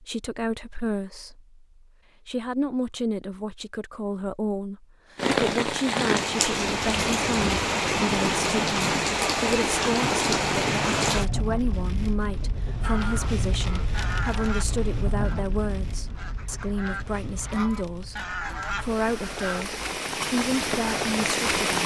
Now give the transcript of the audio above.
She took out her purse. She had not much in it of what she could call her own, but what she had she took with the best hand without speaking. It would have scorned to give her to anyone who might, from his position, have understood it without their words. This gleam of brightness indoors, for out of doors, even to their unrestricted